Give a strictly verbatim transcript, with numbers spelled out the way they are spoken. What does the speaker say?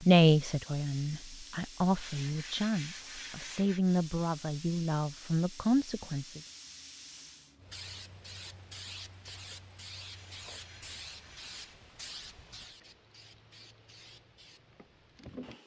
"Nay," said Royan, "I offer you a chance of saving the brother you love from the consequences."